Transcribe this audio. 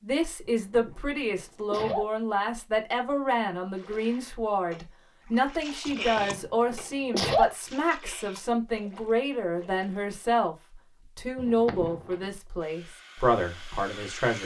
This is the prettiest low-born lass that ever ran on the green sward. Nothing she does or seems but smacks of something greater than herself, too noble for this place. Brother, part of his treasure.